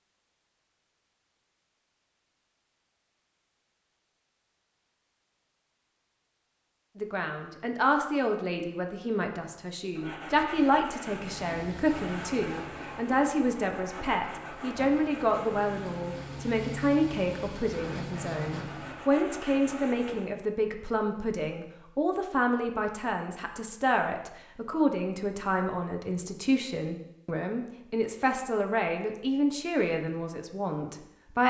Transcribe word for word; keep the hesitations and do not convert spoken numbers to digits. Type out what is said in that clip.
the ground and asked the old lady whether he might dust her shoes. Jackie liked to take a share in the cooking too, and as he was Deborah's pet, he generally got the wherewithal to make a tiny cake or pudding of his own. When it came to the making of the big plum pudding, all the family by turns had to stir it, according to a time-honoured institution. The room, in its festal array, looked even cheerier than was its wont. By